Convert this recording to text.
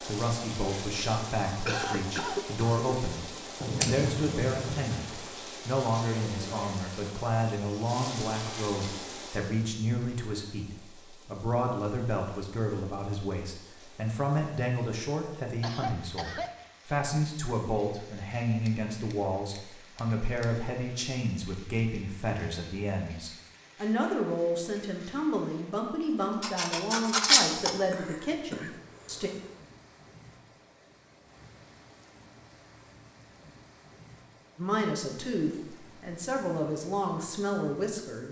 The rusty bolt was shot back with a screech, the door opened, and there stood Baron Henry, no longer in his armor, but clad in a long black robe that reached nearly to his feet. A broad leather belt was girdled about his waist, and from it dangled a short, heavy hunting sword. Fastened to a bolt and hanging against the walls hung a pair of heavy chains with gaping fetters at the ends. Another roll sent him tumbling bumpity-bump down the long flight that led to the kitchen. Minus a tooth and several of his long smeller whiskers.